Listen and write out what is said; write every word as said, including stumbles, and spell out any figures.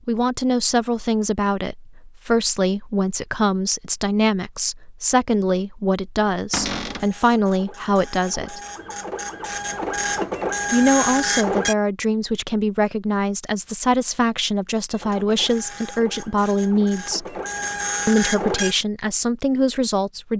We want to know several things about it. Firstly, whence it comes, its dynamics. Secondly, what it does. And finally, how it does it. You know also that there are dreams which can be recognized as the satisfaction of justified wishes and urgent bodily needs. Interpretation as something whose results